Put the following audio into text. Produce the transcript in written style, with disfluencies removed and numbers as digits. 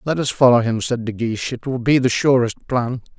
"Let us follow him," said De Guiche. "It will be the surest plan."